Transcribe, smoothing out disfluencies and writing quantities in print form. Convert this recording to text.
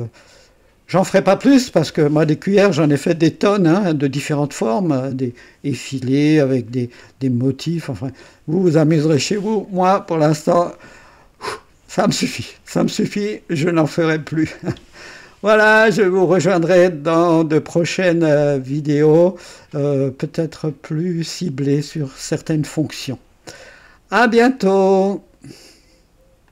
J'en ferai pas plus parce que moi des cuillères j'en ai fait des tonnes hein, de différentes formes, des effilés avec des motifs, enfin vous vous amuserez chez vous. Moi pour l'instant ça me suffit, je n'en ferai plus. Voilà, je vous rejoindrai dans de prochaines vidéos, peut-être plus ciblées sur certaines fonctions. À bientôt!